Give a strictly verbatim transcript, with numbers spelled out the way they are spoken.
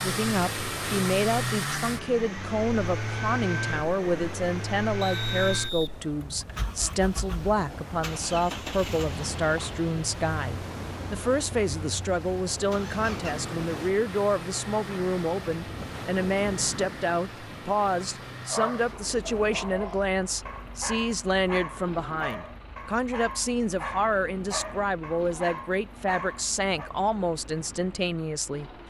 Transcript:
Looking up, he made out the truncated cone of a conning tower with its antenna-like periscope tubes stenciled black upon the soft purple of the star-strewn sky. The first phase of the struggle was still in contest when the rear door of the smoking room opened and a man stepped out, paused, summed up the situation in a glance, seized Lanyard from behind. Conjured up scenes of horror indescribable as that great fabric sank almost instantaneously,